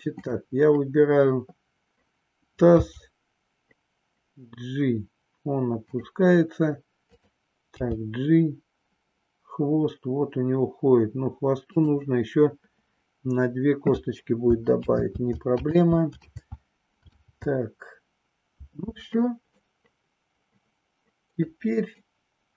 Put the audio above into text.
Так, я выбираю таз G. Он опускается. Так, G. Хвост. Вот у него ходит. Но хвосту нужно еще на 2 косточки будет добавить. Не проблема. Так. Ну все. Теперь